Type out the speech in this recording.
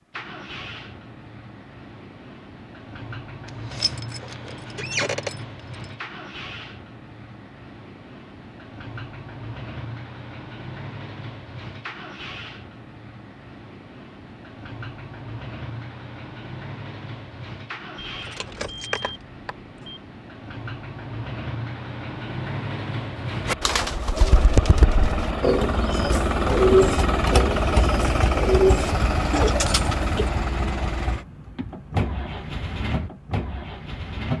(no speech)